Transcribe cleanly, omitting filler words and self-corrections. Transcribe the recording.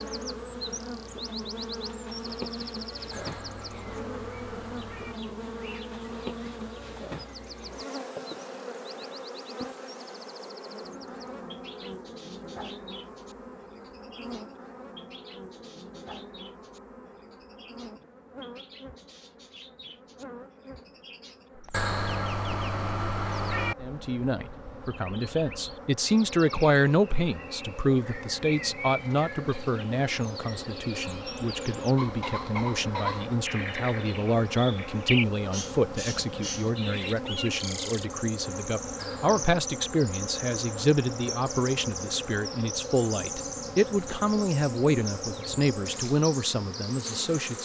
To unite for common defense. It seems to require no pains to prove that the states ought not to prefer a national constitution which could only be kept in motion by the instrumentality of a large army continually on foot to execute the ordinary requisitions or decrees of the government. Our past experience has exhibited the operation of this spirit in its full light. It would commonly have weight enough with its neighbors to win over some of them as associates